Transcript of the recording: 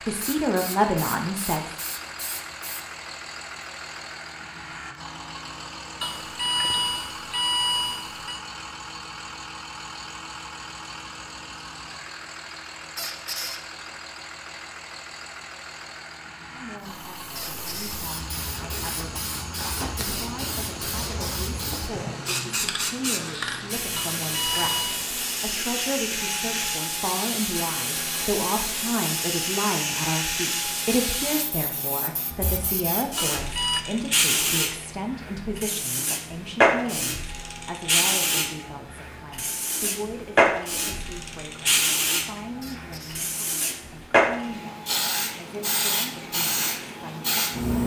The cedar of Lebanon says, look at someone's breath, a treasure which we search for far and wide, though oft-times it is lying at our feet. It appears, therefore, that the Sierra forests indicate the extent and positions of ancient ruins, as well as the belts of plants. The wood is deliciously fragrant, finely grained, and clean, as if surrounded by